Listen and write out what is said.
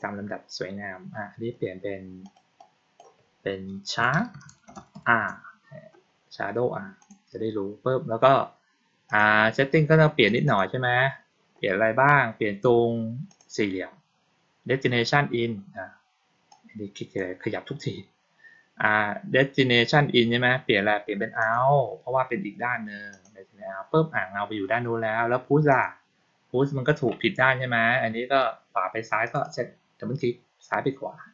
ตามลำดับสวยงามอันนี้เปลี่ยนเป็น chart R shadow R จะได้รู้ปุ๊บแล้วก็setting ก็ต้องเปลี่ยนนิดหน่อยใช่ไหมเปลี่ยนอะไรบ้างเปลี่ยนตรงสี่เหลี่ยม destination in อันนี้คลิกเลยขยับทุกทีdestination in ใช่ไหมเปลี่ยนอะไรเปลี่ยนเป็น out เพราะว่าเป็นอีกด้านหนึ่งปุ๊บเงาไปอยู่ด้านนู้นแล้วpush push มันก็ถูกผิดด้านใช่ไหมอันนี้ก็ขวาไปซ้ายก็เซตดับเบิลคลิกซ้ายไปขวา